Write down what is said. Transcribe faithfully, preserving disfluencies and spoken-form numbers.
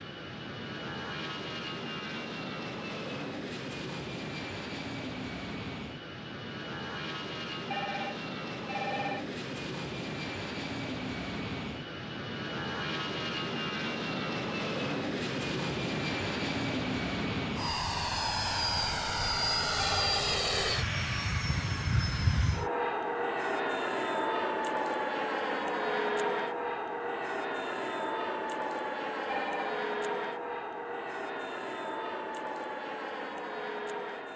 (no speech)